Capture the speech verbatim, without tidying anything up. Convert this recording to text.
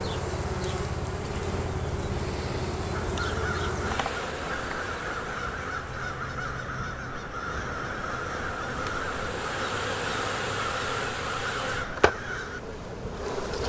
(no speech)